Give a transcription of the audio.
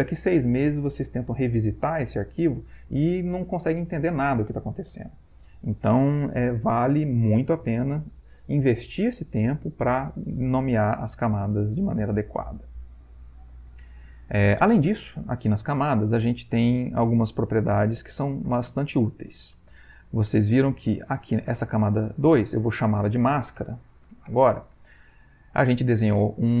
Daqui 6 meses vocês tentam revisitar esse arquivo e não conseguem entender nada do que está acontecendo. Então vale muito a pena investir esse tempo para nomear as camadas de maneira adequada. Além disso, aqui nas camadas a gente tem algumas propriedades que são bastante úteis. Vocês viram que aqui, essa camada 2, eu vou chamá-la de máscara. Agora, a gente desenhou um